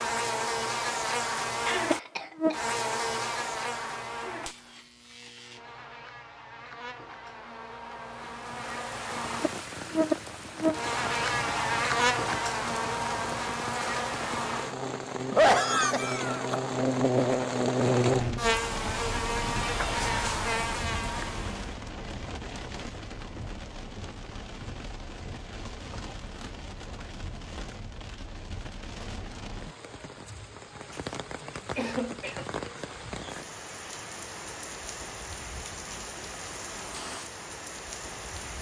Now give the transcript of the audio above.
(no speech)